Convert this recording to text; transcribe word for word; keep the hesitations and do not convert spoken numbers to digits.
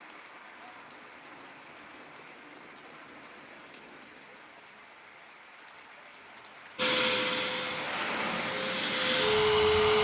(no speech)